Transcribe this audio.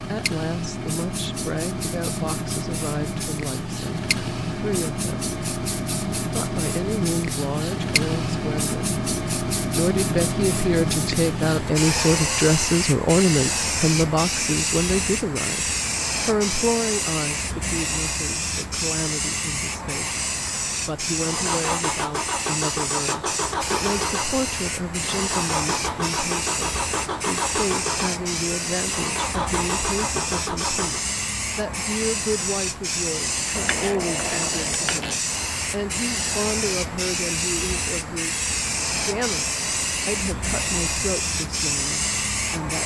At last, the much bragged-about boxes arrived from Leipzig, 3 of them, not by any means large or splendid, nor did Becky appear to take out any sort of dresses or ornaments from the boxes when they did arrive. Her imploring eyes could read nothing but calamity in his face, but he went away without another word. It was the portrait of a gentleman in paper, his face having the advantage of being painted for complete. That dear good wife of yours has always been good to him, and he's fonder of her than he is of you. Damn it! I'd have cut my throat this morning, and that